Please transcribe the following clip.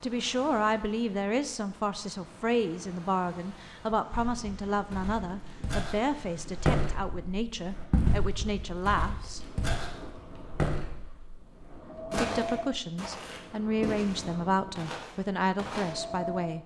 To be sure, I believe there is some farcical phrase in the bargain about promising to love none other, a barefaced attempt out with nature, at which nature laughs. Picked up her cushions and rearranged them about her, with an idle caress by the way.